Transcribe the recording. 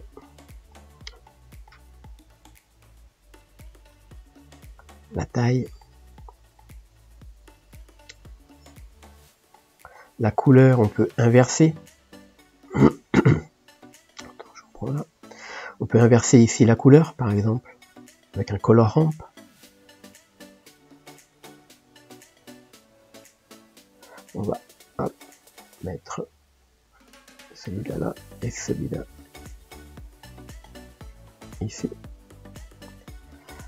la taille, la couleur, on peut inverser. On peut inverser ici la couleur, par exemple, avec un color ramp. On va mettre celui-là là et celui-là ici.